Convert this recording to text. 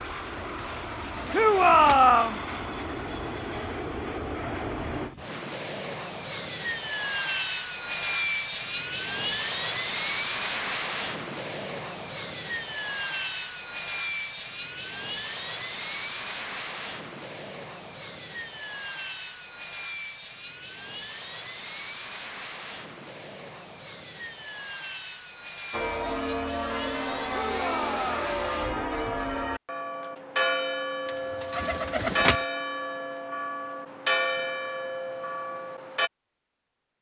(no speech)